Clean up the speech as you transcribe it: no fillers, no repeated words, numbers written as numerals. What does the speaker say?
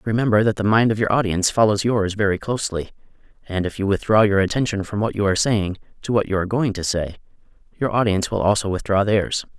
Remember that the mind of your audience follows yours very closely, and if you withdraw your attention from what you are saying to what you are going to say, your audience will also withdraw theirs.